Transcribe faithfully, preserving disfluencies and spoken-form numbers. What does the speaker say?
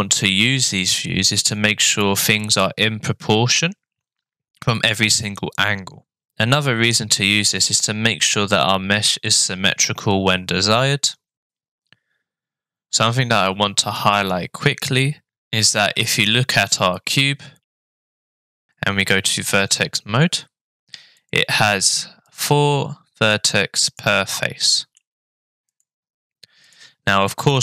want to use these views is to make sure things are in proportion from every single angle. Another reason to use this is to make sure that our mesh is symmetrical when desired. Something that I want to highlight quickly is that if you look at our cube and we go to vertex mode, it has four vertex per face. Now, of course,